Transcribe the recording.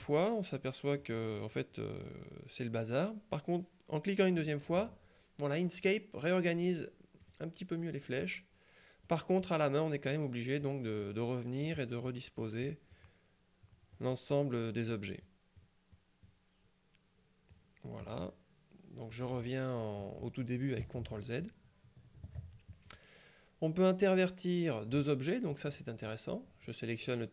fois, on s'aperçoit que en fait, c'est le bazar. Par contre, en cliquant une deuxième fois, voilà, Inkscape réorganise un petit peu mieux les flèches. Par contre, à la main, on est quand même obligé donc de revenir et de redisposer l'ensemble des objets. Voilà. Donc je reviens au tout début avec CTRL-Z. On peut intervertir deux objets, donc ça c'est intéressant. Je sélectionne